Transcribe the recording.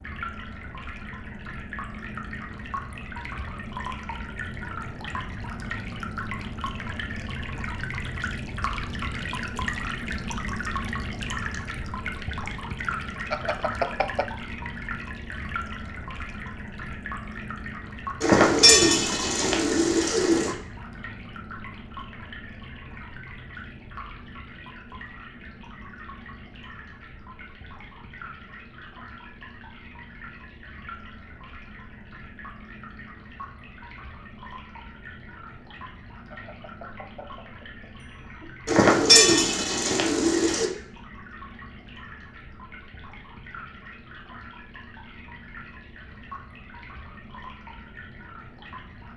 (no speech)